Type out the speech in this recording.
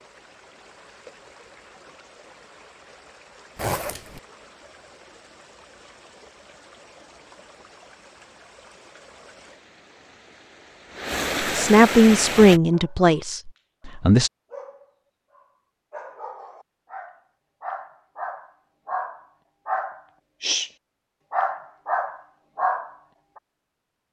Snapping spring into place. And this